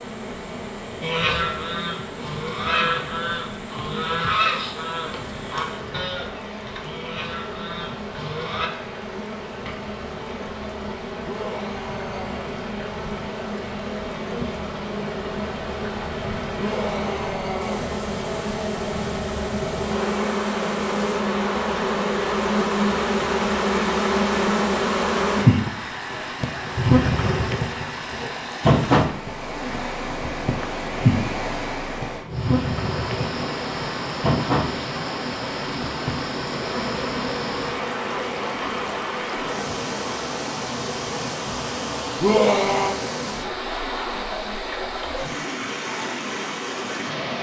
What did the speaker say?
(no speech)